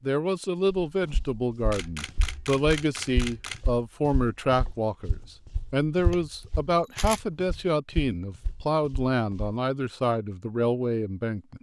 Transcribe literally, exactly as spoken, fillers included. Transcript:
There was a little vegetable garden, the legacy of former track walkers, and there was about half a desiatin of plowed land on either side of the railway embankment.